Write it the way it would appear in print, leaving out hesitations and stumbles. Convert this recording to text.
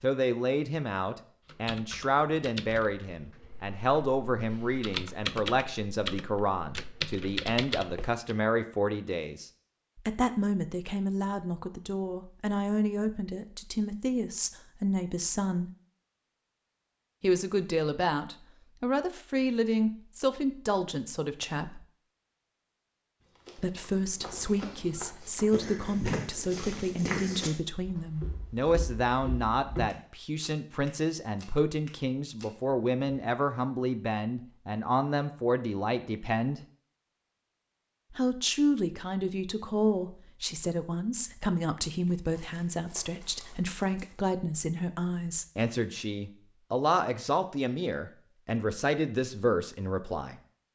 So they laid him out, and shrouded and buried him, and held over him readings and perlections of the Quran, to the end of the customary 40 days. At that moment there came a loud knock at the door, and Ione opened it to Timotheus, a neighbour's son. He was a good deal about, a rather free-living, self-indulgent sort of chap. That first sweet kiss sealed the compact so quickly entered into between them. Knowest thou not that puissant princes and potent kings before women ever humbly bend, and on them for delight depend? How truly kind of you to call, she said at once, coming up to him with both hands outstretched and frank gladness in her eyes. Answered she, Allah exalt the Emir, and recited this verse in reply.